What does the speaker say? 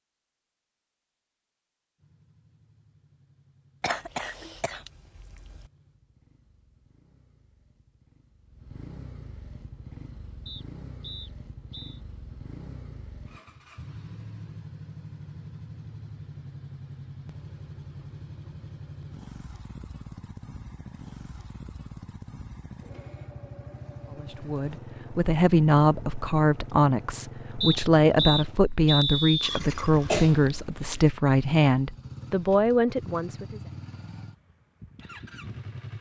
Polished wood, with a heavy knob of carved onyx, which lay about a foot beyond the reach of the curled fingers of the stiff right hand. The boy went at once with his